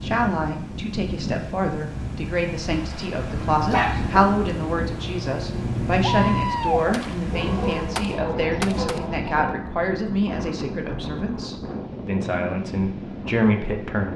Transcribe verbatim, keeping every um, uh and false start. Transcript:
Shall I, to take a step farther, degrade the sanctity of the closet, hallowed in the words of Jesus, by shutting its door in the vain fancy of there doing something that God requires of me as a sacred observance? In silence, and Jeremy Pitt turned.